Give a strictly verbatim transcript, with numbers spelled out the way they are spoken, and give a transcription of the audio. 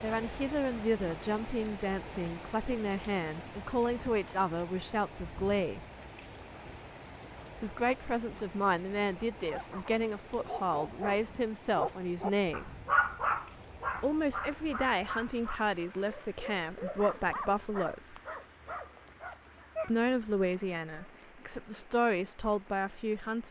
They ran hither and thither, jumping, dancing, clapping their hands, and calling to each other with shouts of glee. With great presence of mind the man did this, and getting a foothold, raised himself on his knees. Almost every day hunting parties left the camp and brought back buffaloes. Known of Louisiana, except the stories told by a few hunters.